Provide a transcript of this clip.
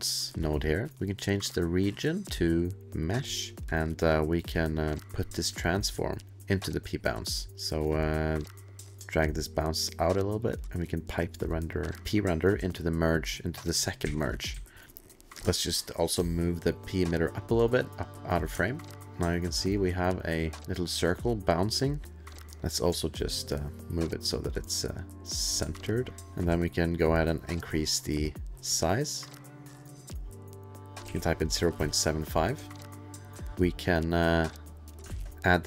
node here. We can change the region to mesh, and we can put this transform into the p-bounce. So drag this bounce out a little bit, and we can pipe the render p-render into the merge, into the second merge. Let's just also move the p-emitter up a little bit, up out of frame. Now you can see we have a little circle bouncing. Let's also just move it so that it's centered. And then we can go ahead and increase the size. You can type in 0.75. We can add